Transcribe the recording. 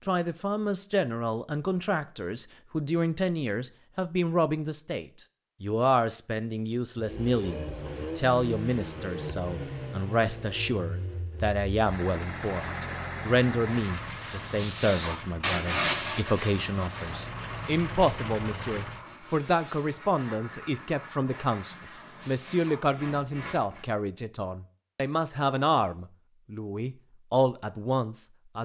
Try the famous general and contractors who during 10 years have been robbing the state. You are spending useless millions. Tell your ministers so, and rest assured that I am well informed. Render me the same service, my brother, if occasion offers. Impossible, monsieur, for that correspondence is kept from the council. Monsieur le Cardinal himself carried it on. I must have an arm, Louis, all at once,